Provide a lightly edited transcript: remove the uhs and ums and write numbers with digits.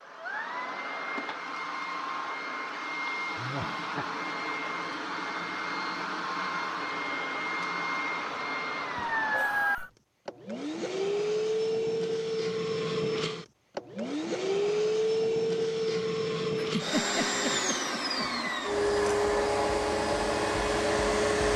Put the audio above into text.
(no speech)